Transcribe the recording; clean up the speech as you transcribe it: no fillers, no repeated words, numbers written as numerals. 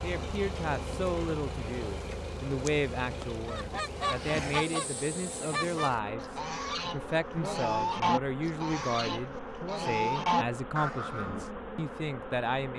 They appeared to have so little to do in the way of actual work that they had made it the business of their lives to perfect themselves in what are usually regarded, say, as accomplishments. You think that I am